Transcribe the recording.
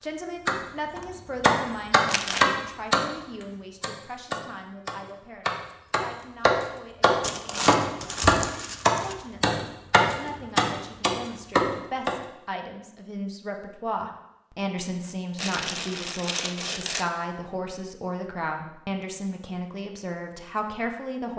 Gentlemen, nothing is further from my intention to trifle with you and waste your precious time with idle parroting. I cannot avoid explaining. Fortunately, there's nothing on which he can demonstrate the best items of his repertoire. Anderson seems not to see the soldiers, the sky, the horses, or the crowd. Anderson mechanically observed how carefully the